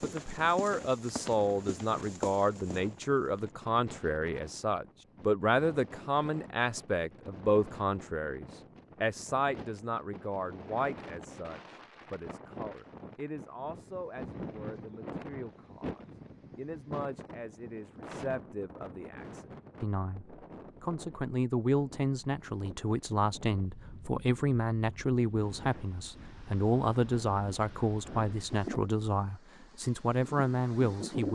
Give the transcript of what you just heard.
But the power of the soul does not regard the nature of the contrary as such, but rather the common aspect of both contraries. As sight does not regard white as such, but its color. It is also, as it were, the material cause, inasmuch as it is receptive of the accident. 9. Consequently, the will tends naturally to its last end, for every man naturally wills happiness, and all other desires are caused by this natural desire, since whatever a man wills, he